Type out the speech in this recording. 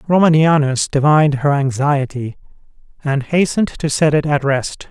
Romanianus divined her anxiety, and hastened to set it at rest